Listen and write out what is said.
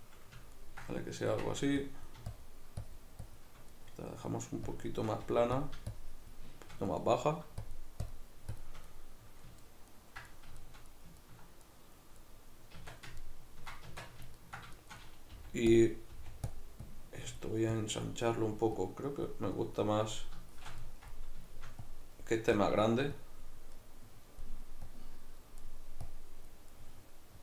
Vale, que sea algo así. La dejamos un poquito más plana, un poquito más baja. Y esto voy a ensancharlo un poco. Creo que me gusta más que esté más grande.